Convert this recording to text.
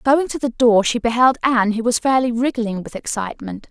Going to the door, she beheld Anne, who was fairly wriggling with excitement.